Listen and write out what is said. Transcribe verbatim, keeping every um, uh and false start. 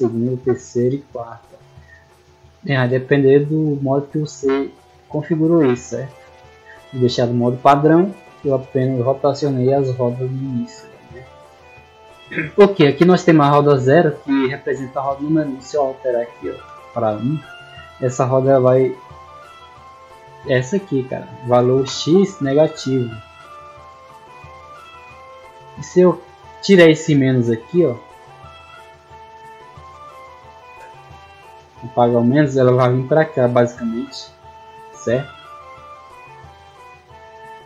segunda, terceira e quarta. É, vai depender do modo que você configurou isso, certo? Vou deixar no modo padrão, eu apenas rotacionei as rodas no início. Né? Ok, aqui nós temos a roda zero, que representa a roda número um. Se eu alterar aqui para um, essa roda vai... Essa aqui, cara, valor X negativo. E se eu tirar esse menos aqui, ó, apagar o menos, ela vai vir para cá, basicamente, certo?